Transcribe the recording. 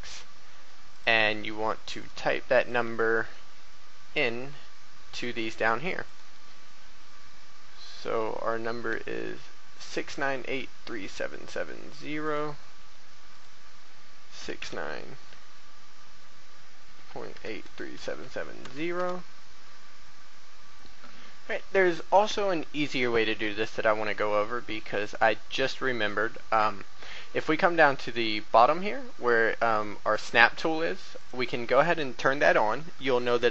and you want to type that number in to these down here. So our number is 6983770, 69.83770. Right, there's also an easier way to do this that I want to go over because I just remembered. If we come down to the bottom here where our snap tool is, we can go ahead and turn that on. You'll know that